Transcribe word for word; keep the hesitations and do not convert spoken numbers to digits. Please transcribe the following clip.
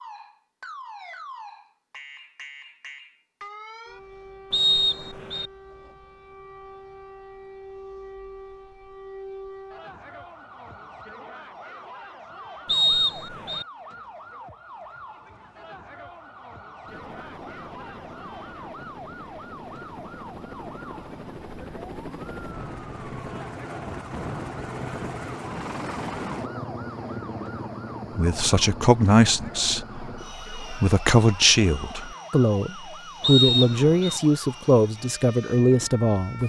With such a cognizance, with a covered shield. Below, who the luxurious use of cloves discovered earliest of all,